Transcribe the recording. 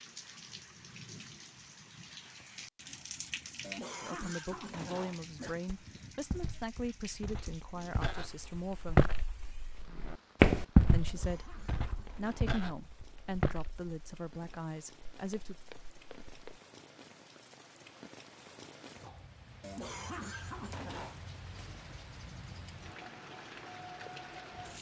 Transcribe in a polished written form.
Opened the book in the volume of his brain, Mr. McSnagley proceeded to inquire after Sister Morpher. Then she said, "Now take me home," and dropped the lids of her black eyes, as if to...